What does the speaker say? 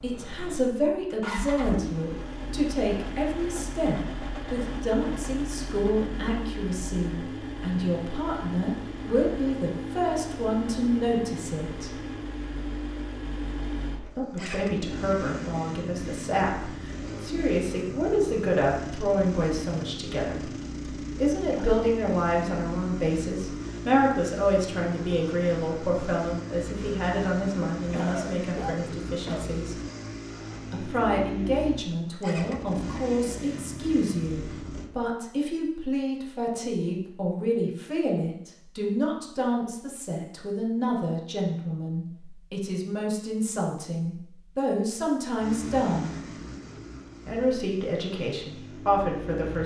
It has a very absurd look to take every step with dancing score accuracy, and your partner will be the first one to notice it. Oh, maybe to Herbert will give us the sap. Seriously, what is the good of throwing boys so much together? Isn't it building their lives on a wrong basis? Merrick was always trying to be agreeable, poor fellow, as if he had it on his mind and he must make up for his deficiencies. A prior engagement will, of course, excuse you, but if you plead fatigue or really feel it, do not dance the set with another gentleman. It is most insulting, though sometimes done. And received education, often for the first